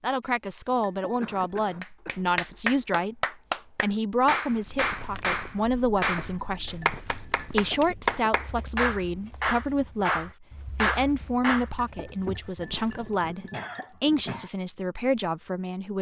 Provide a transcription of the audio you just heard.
That'll crack a skull, but it won't draw blood. Not if it's used right." And he brought from his hip pocket one of the weapons in question. A short, stout, flexible reed, covered with leather, the end forming a pocket in which was a chunk of lead. Anxious to finish the repair job for a man who